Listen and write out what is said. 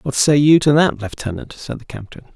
"What say you to that, Lieutenant?" said the captain.